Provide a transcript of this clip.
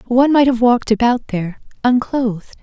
One might have walked about there, unclothed,